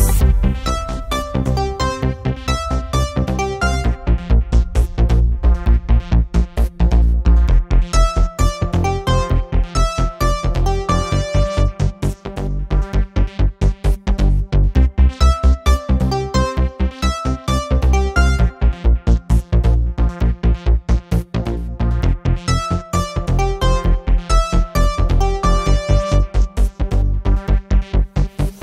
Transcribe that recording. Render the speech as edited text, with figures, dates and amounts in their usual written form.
(no speech)